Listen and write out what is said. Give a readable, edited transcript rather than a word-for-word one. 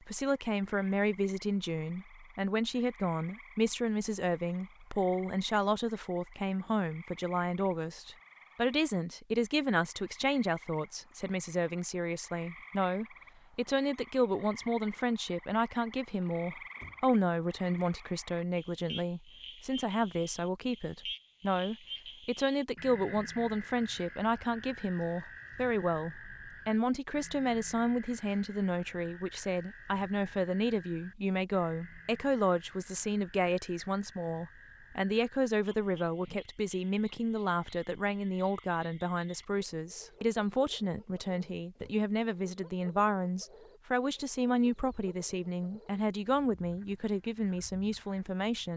Priscilla came for a merry visit in June, and when she had gone, Mr. and Mrs. Irving, Paul and Charlotta IV came home for July and August. "But it isn't. It is given us to exchange our thoughts," said Mrs. Irving seriously. "No, it's only that Gilbert wants more than friendship, and I can't give him more." "Oh no," returned Monte Cristo negligently. "Since I have this, I will keep it." "No, it's only that Gilbert wants more than friendship, and I can't give him more." "Very well." And Monte Cristo made a sign with his hand to the notary, which said, "I have no further need of you. You may go." Echo Lodge was the scene of gaieties once more, and the echoes over the river were kept busy mimicking the laughter that rang in the old garden behind the spruces. "It is unfortunate," returned he, "that you have never visited the environs, for I wish to see my new property this evening, and had you gone with me, you could have given me some useful information.